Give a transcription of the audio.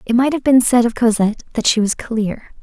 It might have been said of Cosette that she was clear.